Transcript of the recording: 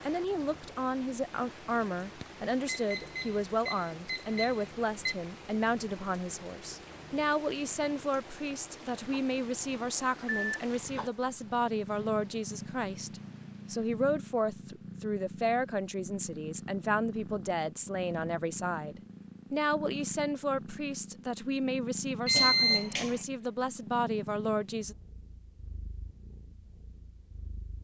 And then he looked on his armor, and understood he was well armed, and therewith blessed him, and mounted upon his horse. Now will ye send for a priest, that we may receive our sacrament, and receive the blessed body of our Lord Jesus Christ. So he rode forth through the fair countries and cities, and found the people dead, slain on every side. Now will ye send for a priest, that we may receive our sacrament, and receive the blessed body of our Lord Jesus